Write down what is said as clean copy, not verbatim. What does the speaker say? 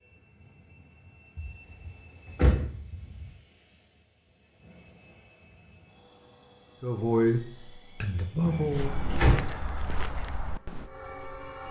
To avoid the bubble.